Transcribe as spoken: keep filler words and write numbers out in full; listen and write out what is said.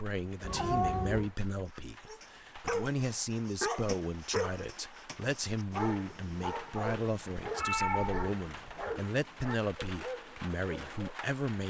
praying that he may marry Penelope. But when he has seen this bow and tried it, let him woo and make bridal offerings to some other woman, and let Penelope marry whoever may